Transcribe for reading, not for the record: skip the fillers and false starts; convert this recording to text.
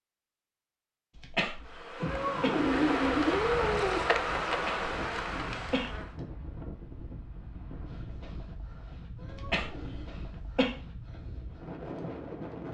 (no speech)